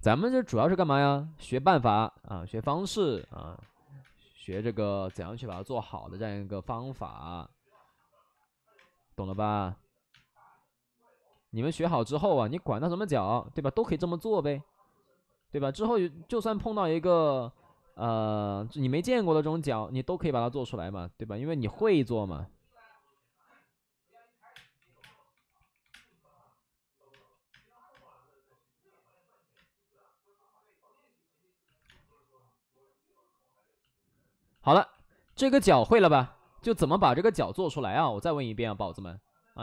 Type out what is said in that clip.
咱们这主要是干嘛呀？学办法啊，学方式啊，学这个怎样去把它做好的这样一个方法，懂了吧？你们学好之后啊，你管它怎么讲，对吧？都可以这么做呗，对吧？之后就算碰到一个你没见过的这种脚，你都可以把它做出来嘛，对吧？因为你会做嘛。好了，这个脚会了吧？就怎么把这个脚做出来啊？我再问一遍啊，宝子们。